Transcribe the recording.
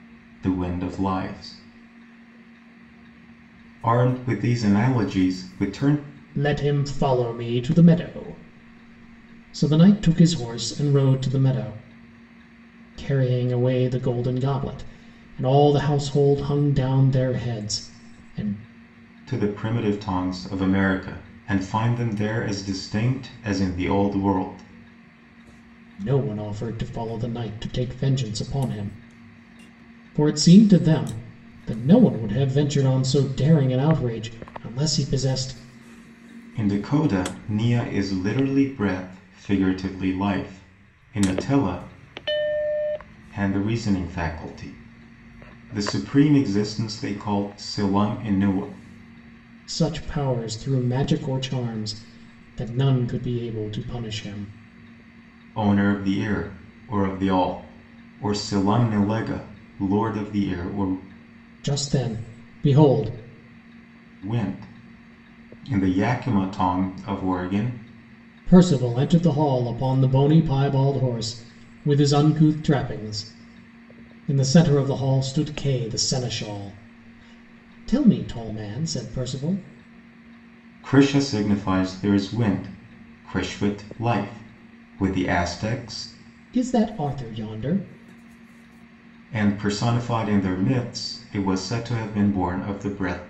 the wind of lives. Armed with these analogies, we turn. Let him follow me to the meadow. So the knight took his horse and rode to the meadow, carrying away the golden goblet, and all the household hung down their heads, and to the primitive tongues of America, and find them there as distinct as in the old world. No one offered to follow the knight to take vengeance upon him, for it seemed to them that no one would have ventured on so daring an outrage unless he possessed. In Dakota, Nia is literally breath, figuratively life. In Attila, and the reasoning faculty, the supreme existence they called Silam Inua. Such powers through magic or charms that none could be able to punish him. Owner of the air, or of the all, or Silam Nilega, lord of the air, or... Just then, behold, wind. In the Yakima tongue of Oregon, Percival entered the hall upon the bony piebald horse, with his uncouth trappings. In the center of the hall stood Kay the seneschal. "Tell me, tall man," said Percival. Krisha signifies there is wind, Krishwit, life. With the Aztecs, "Is that Arthur yonder?" And personified in their myths, it was said to have been born of the breath